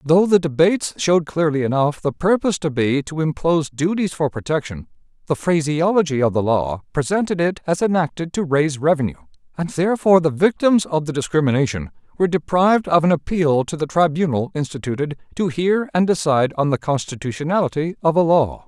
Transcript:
Though the debates showed clearly enough the purpose to be to impose duties for protection, the phraseology of the law presented it as enacted to raise revenue, and therefore the victims of the discrimination were deprived of an appeal to the tribunal instituted to hear and decide on the constitutionality of a law.